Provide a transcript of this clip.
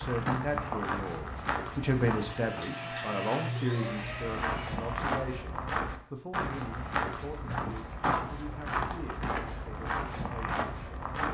certain natural laws, which have been established by a long series of experiments and observation, performed in accordance with which it becomes clear